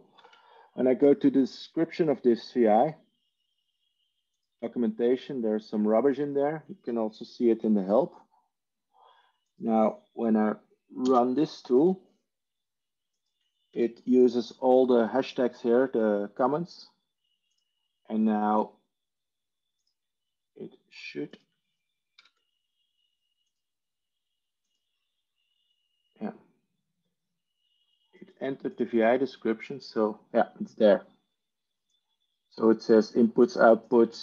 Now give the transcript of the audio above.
When I go to the description of this VI documentation, there's some rubbish in there. You can also see it in the help. Now, when I run this tool, it uses all the hashtags here, the comments. And now it should, yeah, it entered the VI description. So yeah, it's there. So it says inputs, outputs,